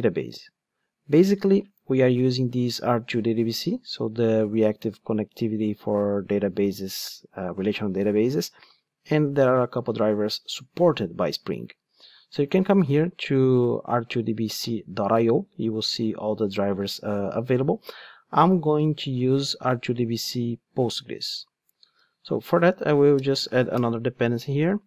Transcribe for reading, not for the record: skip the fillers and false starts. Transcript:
database. Basically, we are using this R2DDBC, so the reactive connectivity for databases, relational databases, and there are a couple drivers supported by Spring. So you can come here to r2dbc.io. You will see all the drivers available. I'm going to use R2DBC Postgres. So for that, I will just add another dependency here,